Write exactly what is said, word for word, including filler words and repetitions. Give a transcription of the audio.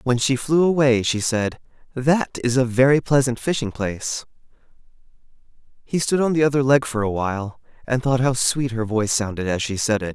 When she flew away, she said, "That is a very pleasant fishing place." He stood on the other leg for a while and thought how sweet her voice sounded as she said it.